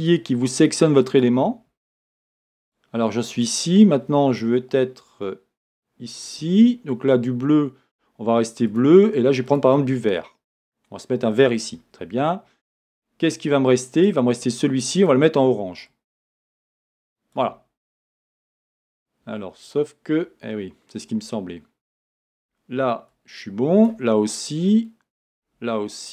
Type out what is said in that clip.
qui vous sélectionne votre élément. Alors je suis ici, maintenant je vais être ici. Donc là du bleu, on va rester bleu. Et là je vais prendre par exemple du vert. On va se mettre un vert ici. Très bien. Qu'est-ce qui va me rester? Il va me rester celui-ci, on va le mettre en orange. Voilà. Alors, sauf que... Eh oui, c'est ce qui me semblait. Là, je suis bon. Là aussi. Là aussi.